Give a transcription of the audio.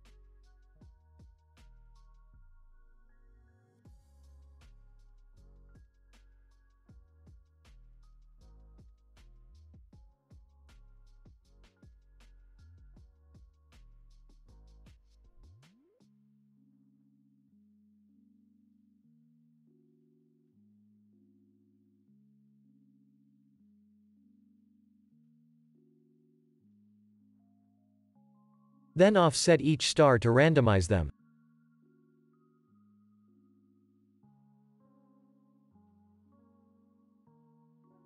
Then offset each star to randomize them.